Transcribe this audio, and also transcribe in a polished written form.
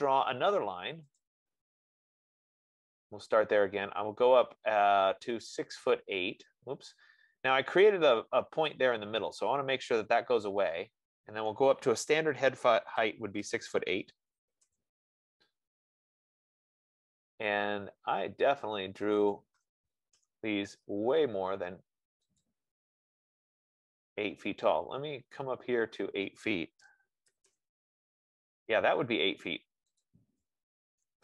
draw another line. We'll start there again. I will go up to 6'8". Whoops. Now I created a point there in the middle, so I want to make sure that that goes away. And then we'll go up to a standard head height would be 6'8". And I definitely drew these way more than 8 feet tall. Let me come up here to 8 feet. Yeah, that would be 8 feet.